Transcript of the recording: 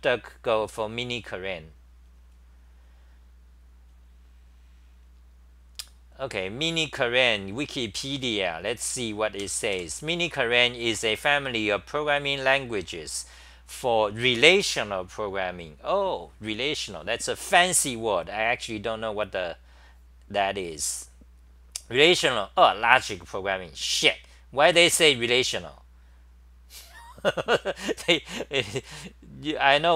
DuckGo for Mini Korean. Okay, Mini Korean Wikipedia. Let's see what it says. Mini Korean is a family of programming languages for relational programming. Oh, relational. That's a fancy word. I actually don't know what that is. Relational. Oh, logic programming. Shit. Why they say relational? I know